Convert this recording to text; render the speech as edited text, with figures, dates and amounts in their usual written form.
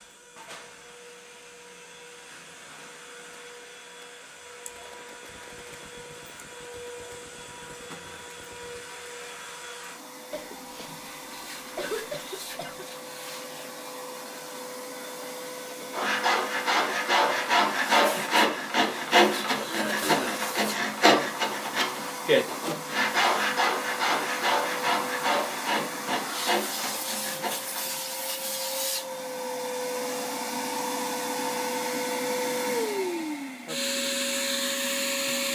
Good.